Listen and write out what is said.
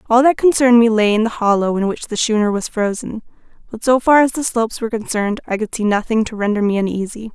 All that concerned me lay in the hollow in which the schooner was frozen, but so far as the slopes were concerned, I could see nothing to render me uneasy.